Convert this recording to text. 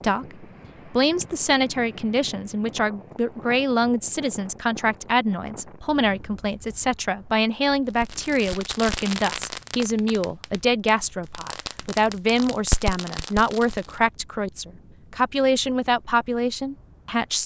Doc blames the sanitary conditions in which our gray-lunged citizens contract adenoids, pulmonary complaints, etc. by inhaling the bacteria which lurk in dust. He's a mule, a dead gastropod, without vim or stamina, not worth a cracked kreutzer. Copulation without population? Hatch